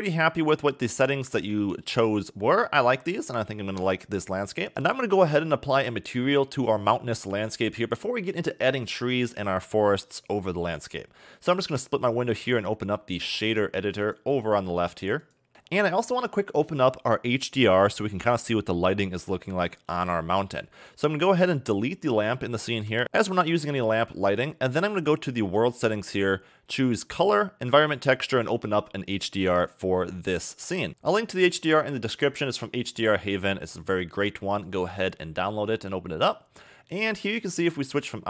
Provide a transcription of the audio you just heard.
Pretty happy with what the settings that you chose were. I like these, and I think I'm going to like this landscape. And I'm going to go ahead and apply a material to our mountainous landscape here before we get into adding trees and our forests over the landscape. So I'm just going to split my window here and open up the shader editor over on the left here. And I also want to quick open up our HDR so we can kind of see what the lighting is looking like on our mountain. So I'm going to go ahead and delete the lamp in the scene here, as we're not using any lamp lighting. And then I'm going to go to the world settings here, choose color, environment texture, and open up an HDR for this scene. A link to the HDR in the description is from HDR Haven. It's a very great one. Go ahead and download it and open it up. And here you can see if we switch from